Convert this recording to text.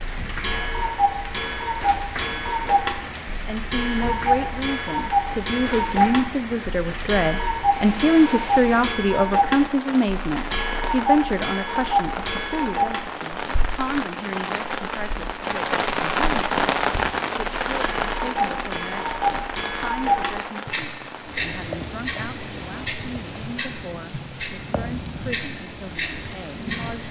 And seeing no great reason to view his diminutive visitor with dread, and feeling his curiosity overcome his amazement, he ventured on a question of peculiar delicacy. Hans, on hearing this, contrived to articulate what he had done, which Felix had taken before the magistrate, crying for breaking the peace, and having drunk out his last penny the evening before, was thrown into prison until he should pay.